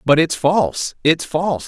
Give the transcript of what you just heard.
But it's false. It's false.